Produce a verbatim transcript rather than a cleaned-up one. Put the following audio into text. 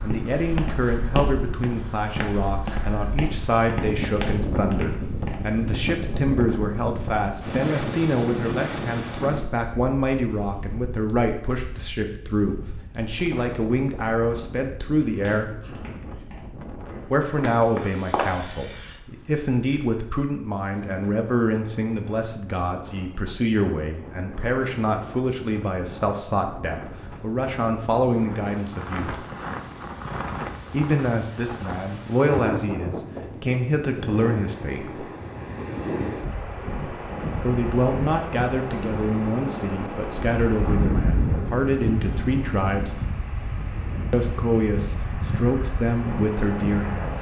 and the eddying current held her between the clashing rocks, and on each side they shook and thundered, and the ship's timbers were held fast. Then Athena with her left hand thrust back one mighty rock, and with her right pushed the ship through, and she, like a winged arrow, sped through the air. Wherefore now obey my counsel. If indeed with prudent mind and reverencing the blessed gods ye pursue your way, and perish not foolishly by a self-sought death, or rush on following the guidance of youth. Even as this man, loyal as he is, came hither to learn his fate. For they dwelt not gathered together in one city, but scattered over the land, parted into three tribes. Of Coeus strokes them with her dear hands.